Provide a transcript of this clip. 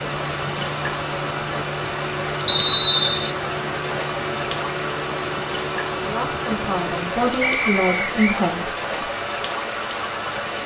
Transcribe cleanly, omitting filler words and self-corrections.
Lock and tie on body, legs and head.